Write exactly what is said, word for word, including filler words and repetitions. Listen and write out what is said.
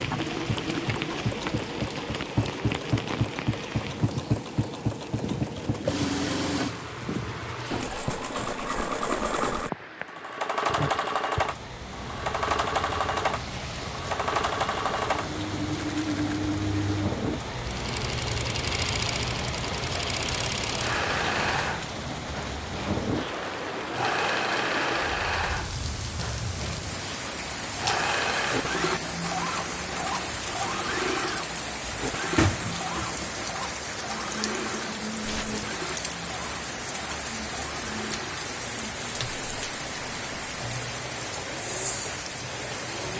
(no speech)